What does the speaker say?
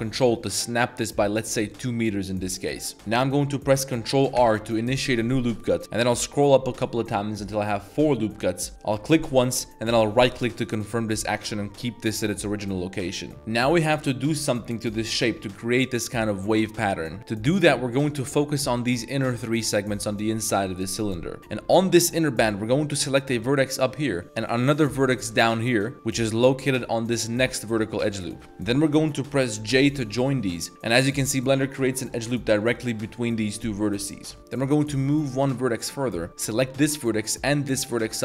Control to snap this by, let's say, 2 meters in this case. Now I'm going to press Control R to initiate a new loop cut, and then I'll scroll up a couple of times until I have 4 loop cuts. I'll click once, and then I'll right click to confirm this action and keep this at its original location. Now we have to do something to this shape to create this kind of wave pattern. To do that, we're going to focus on these inner 3 segments on the inside of this cylinder. And on this inner band, we're going to select a vertex up here and another vertex down here, which is located on this next vertical edge loop. Then we're going to press J to join these. And as you can see, Blender creates an edge loop directly between these 2 vertices. Then we're going to move one vertex further, select this vertex and this vertex